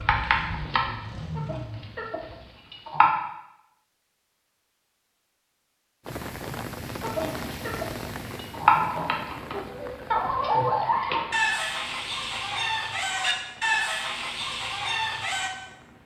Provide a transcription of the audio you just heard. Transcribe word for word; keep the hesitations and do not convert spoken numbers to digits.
(no speech)